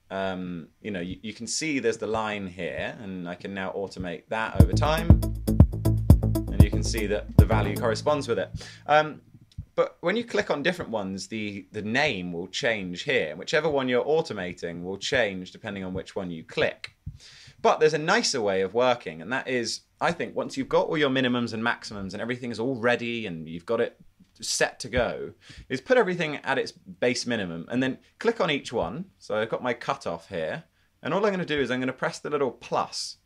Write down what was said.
you know, you can see there's the line here, and I can now automate that over time, and you can see that the value corresponds with it. But when you click on different ones, the name will change here. Whichever one you're automating will change depending on which one you click. But there's a nicer way of working, and that is, I think, once you've got all your minimums and maximums and everything is all ready and you've got it set to go, is put everything at its base minimum and then click on each one. So I've got my cutoff here, and all I'm going to do is I'm going to press the little plus